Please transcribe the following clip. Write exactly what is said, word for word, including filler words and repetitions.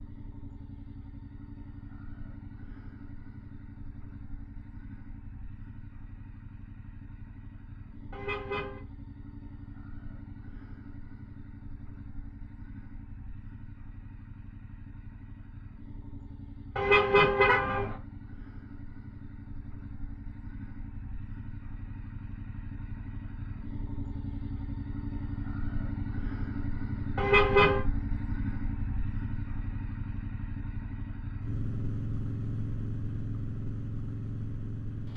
(no speech)